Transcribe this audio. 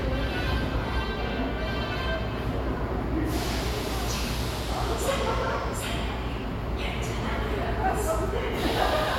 (no speech)